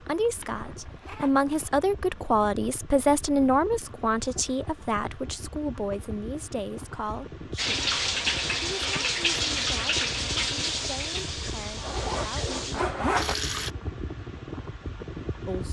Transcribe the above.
Andy Scott, among his other good qualities, possessed an enormous quantity of that which schoolboys in these days call cheek.